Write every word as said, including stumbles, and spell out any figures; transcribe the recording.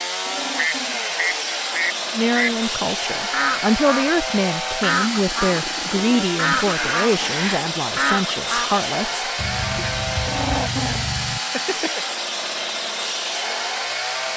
Engineering and culture, until the Earthmen came with their greedy incorporations and licentious harlots.